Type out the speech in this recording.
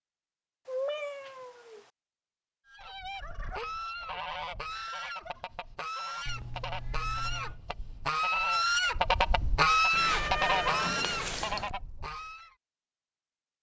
(no speech)